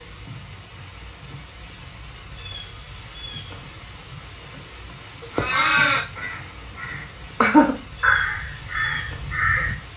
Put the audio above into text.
(no speech)